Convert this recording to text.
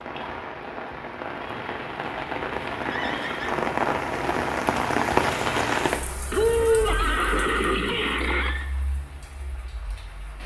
(no speech)